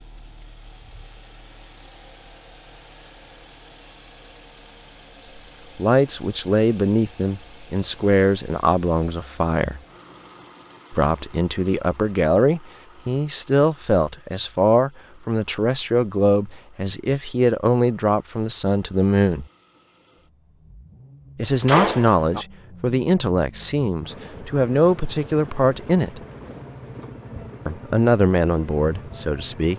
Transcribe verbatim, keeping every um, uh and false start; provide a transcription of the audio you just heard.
Lights which lay beneath them in squares and oblongs of fire. Dropped into the upper gallery, he still felt as far from the terrestrial globe as if he had only dropped from the sun to the moon. It is not knowledge, for the intellect seems to have no particular part in it. Another man on board, so to speak,